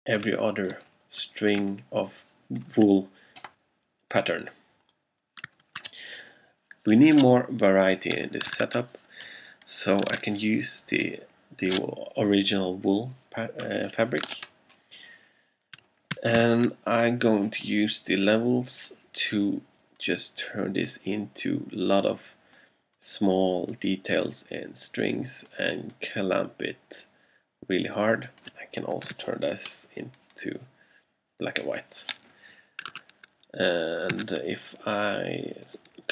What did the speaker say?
every other string of wool pattern. We need more variety in this setup, so I can use the original wool fabric, and I'm going to use the levels to just turn this into a lot of small details and strings and clamp it really hard. I can also turn this into black and white, and if I